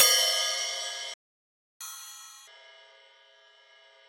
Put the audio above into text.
(no speech)